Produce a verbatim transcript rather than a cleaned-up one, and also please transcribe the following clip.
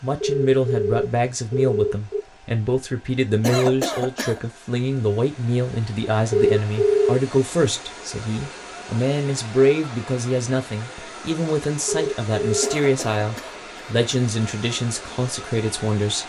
Much and Middle had brought bags of meal with them, and both repeated the miller's old trick of flinging the white meal into the eyes of the enemy. "Article first," said he. "A man is brave because he has nothing, even within sight of that mysterious isle. Legends and traditions consecrate its wonders.